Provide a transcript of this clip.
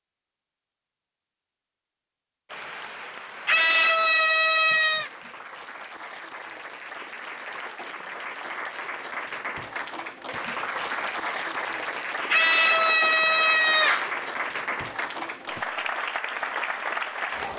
(no speech)